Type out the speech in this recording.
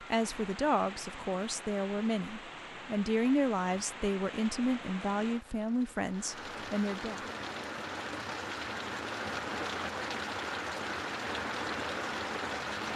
As for the dogs, of course, there were many, and during their lives they were intimate and valued family friends, and their death.